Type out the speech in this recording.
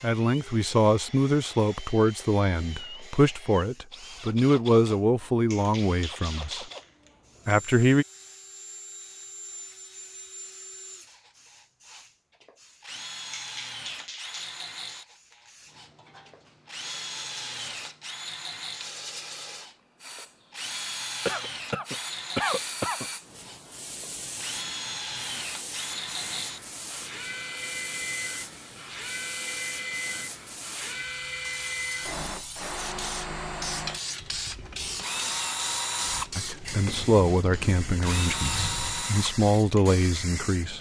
At length we saw a smoother slope towards the land, pushed for it, but knew it was a woefully long way from us. After he and slow with our camping arrangements, and small delays increase.